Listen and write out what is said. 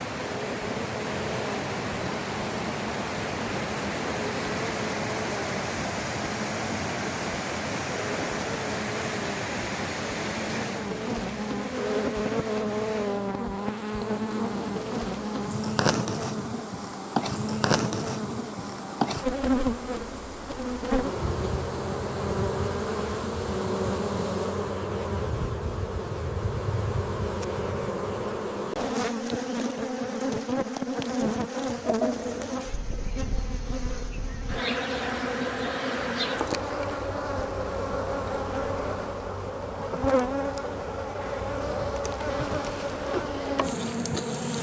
(no speech)